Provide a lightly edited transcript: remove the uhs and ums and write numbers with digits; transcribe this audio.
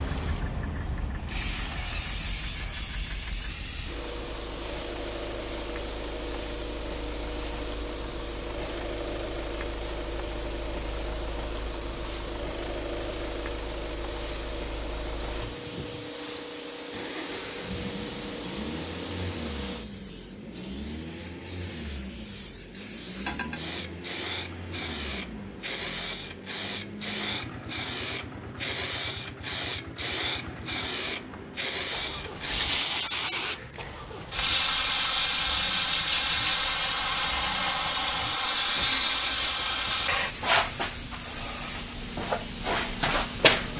(no speech)